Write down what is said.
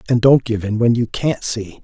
And don't give in when you can't see.